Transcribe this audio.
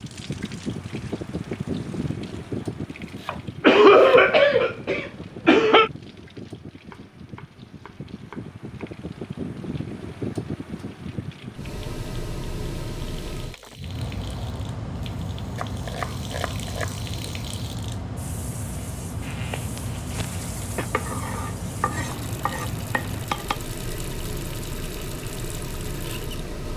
(no speech)